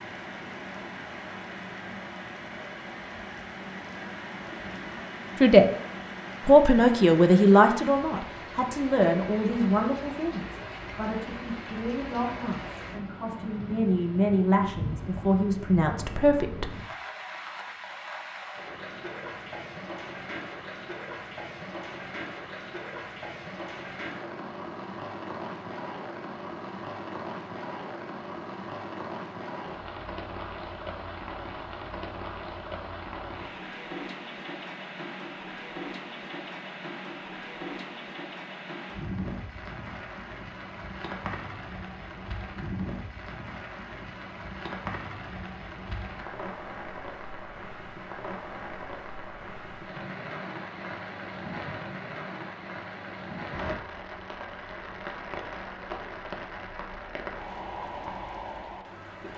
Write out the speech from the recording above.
Today, poor Pinocchio, whether he liked it or not, had to learn all these wonderful things, but it took him 3 long months and cost him many, many lashings before he was pronounced perfect.